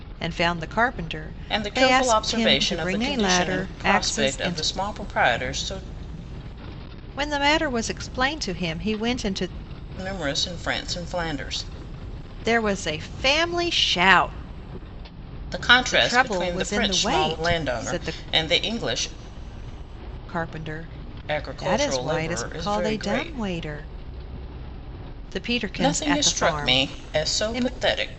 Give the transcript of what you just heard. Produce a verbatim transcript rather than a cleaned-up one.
and found the carpenter, and the careful observation of the condition ladder, and prospect of the small proprietors. So when the matter was explained to him, he went into numerous in France and Flanders. There was a family shout. The contrast the between the French the small landowner the and the English carpenter agricultural that is why it is called a dumbwaiter. The Peterkins Nothing at the has struck farm. me as so Im pathetic